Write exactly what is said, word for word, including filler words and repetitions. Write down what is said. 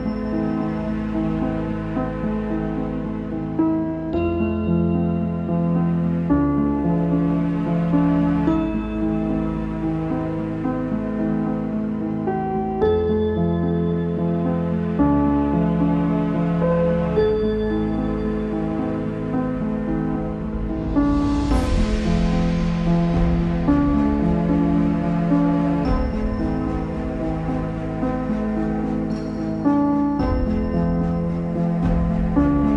(no speech)